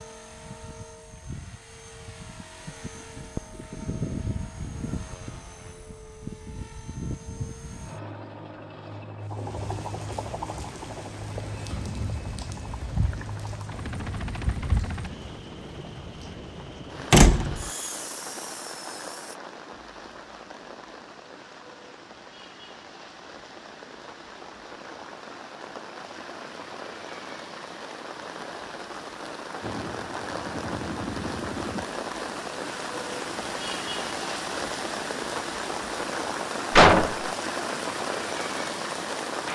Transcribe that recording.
(no speech)